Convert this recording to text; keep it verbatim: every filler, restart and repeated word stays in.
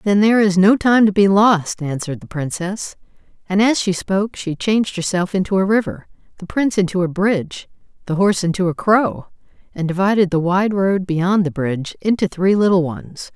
"Then there is no time to be lost," answered the princess. And as she spoke, she changed herself into a river, the prince into a bridge, the horse into a crow, and divided the wide road beyond the bridge into three little ones.